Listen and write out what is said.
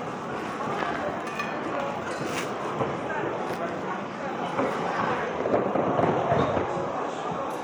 (no speech)